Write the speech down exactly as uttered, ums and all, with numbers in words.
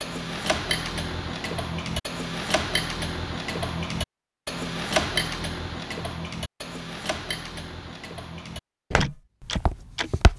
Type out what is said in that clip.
(no speech)